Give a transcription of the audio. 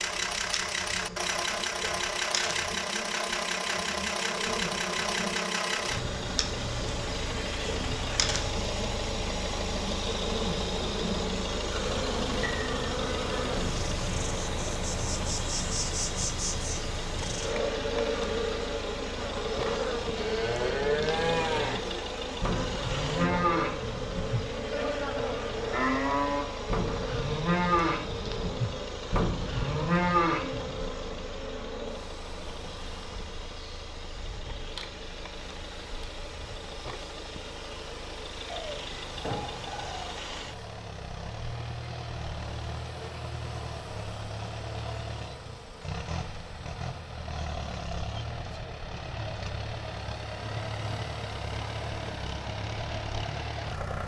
(no speech)